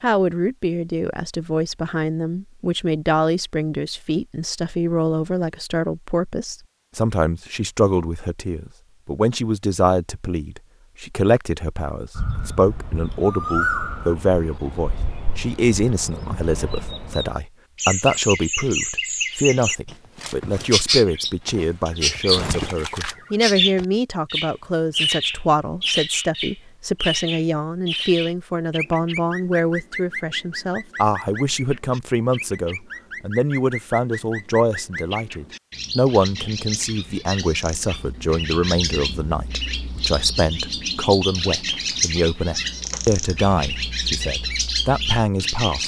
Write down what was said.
"How would root beer do?" asked a voice behind them, which made Dolly spring to his feet and Stuffy roll over like a startled porpoise. Sometimes she struggled with her tears, but when she was desired to plead, she collected her powers and spoke in an audible, though variable voice. "She is innocent, Elizabeth," said I, "and that shall be proved. Fear nothing, but let your spirits be cheered by the assurance of her acquittal." "You never hear me talk about clothes and such twaddle," said Stuffy, suppressing a yawn and feeling for another bonbon wherewith to refresh himself. "Ah, I wish you had come 3 months ago, and then you would have found us all joyous and delighted. No one can conceive the anguish I suffered during the remainder of the night, which I spent, cold and wet, in the open air. 'Here to die,' she said. 'That pang is past,